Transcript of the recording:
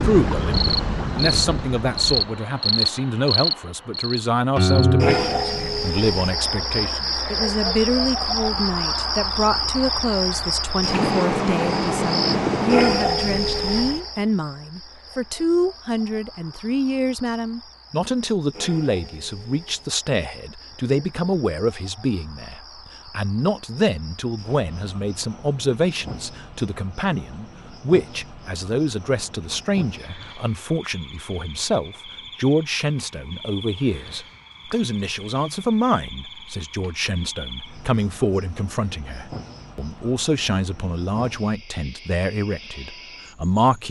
through, well, unless something of that sort were to happen, there seemed no help for us but to resign ourselves to patience and live on expectations. It was a bitterly cold night that brought to a close this 24th day of December. You have drenched me and mine for 203 years, madam. Not until the two ladies have reached the stairhead do they become aware of his being there, and not then till Gwen has made some observations to the companion which, as those addressed to the stranger, unfortunately for himself, George Shenstone overhears. "Those initials answer for mine," says George Shenstone, coming forward and confronting her. Also shines upon a large white tent there erected, a marquee